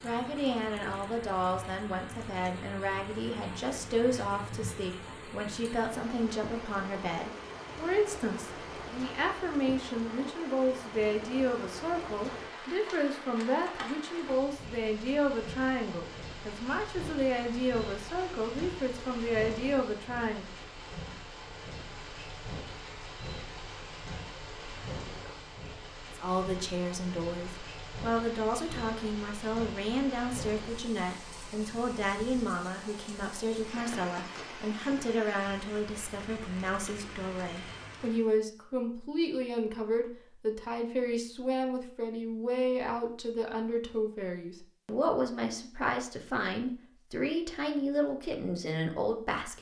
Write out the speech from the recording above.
Raggedy Ann and all the dolls then went to bed, and Raggedy had just dozed off to sleep when she felt something jump upon her bed. For instance, the affirmation which involves the idea of a circle differs from that which involves the idea of a triangle, as much as the idea of a circle differs from the idea of a triangle. It's all the chairs and doors. While the dolls were talking, Marcella ran downstairs with Jeanette and told Daddy and Mama, who came upstairs with Marcella, and hunted around until they discovered the mouse's doorway. When he was completely uncovered, the Tide Fairies swam with Freddie way out to the Undertow Fairies. What was my surprise to find 3 tiny little kittens in an old basket.